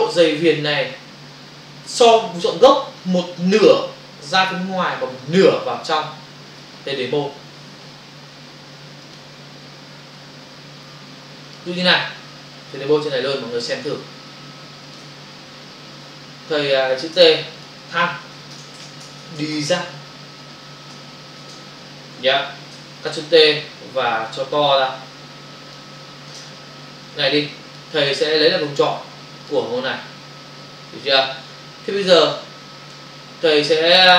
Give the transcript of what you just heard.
Dày viền này so dọn gốc một nửa ra phía ngoài và một nửa vào trong để demo. Như thế này, thì demo trên này luôn mọi người xem thử. Thầy chữ T thăng đi ra nhá, cắt chữ T và cho to ra này đi. Thầy sẽ lấy là vùng chọn của môn này, được chưa? Thế bây giờ thầy sẽ